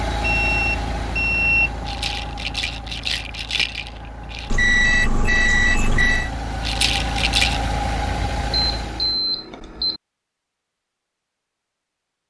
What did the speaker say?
(no speech)